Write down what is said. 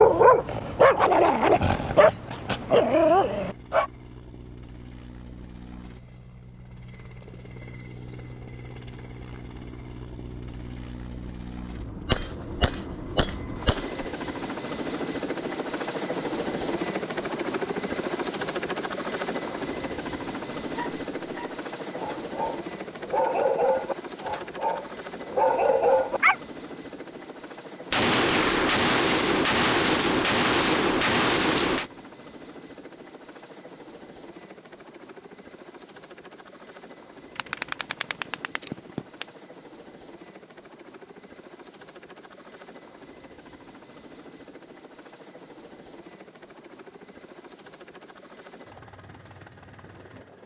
(no speech)